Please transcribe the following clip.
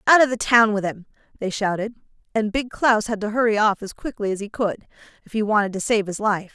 "Out of the town with him!" they shouted, and Big Klaus had to hurry off as quickly as he could if he wanted to save his life.